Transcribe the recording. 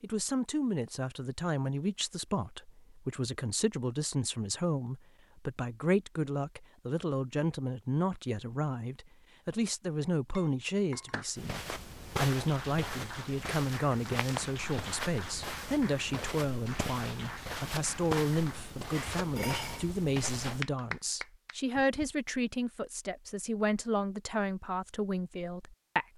It was some 2 minutes after the time when he reached the spot, which was a considerable distance from his home, but by great good luck the little old gentleman had not yet arrived. At least there was no pony chaise to be seen, and it was not likely that he had come and gone again in so short a space. Then does she twirl and twine, a pastoral nymph of good family, through the mazes of the dance. She heard his retreating footsteps as he went along the towing path to Wingfield. Back